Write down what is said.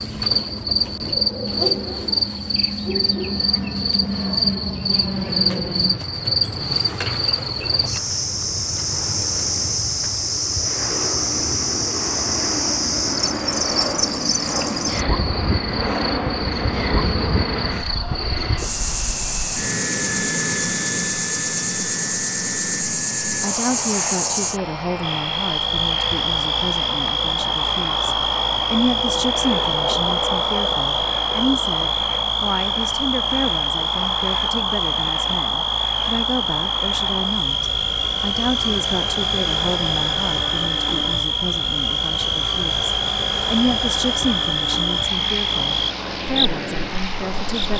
I doubt he has got too great a hold on my heart for me to be easy presently if I should refuse. And yet this gypsy information makes me fearful. And he said, "Why, these tender fair ones, I think, bear fatigue better than us men. Should I go back, or should I not? I doubt he has got too great a hold on my heart for me to be easy presently if I should refuse. And yet this gypsy information makes me fearful. Fair ones, I think, bear fatigue better